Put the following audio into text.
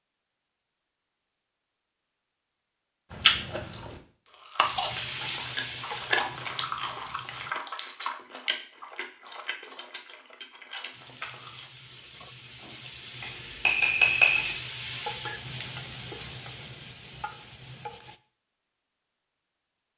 (no speech)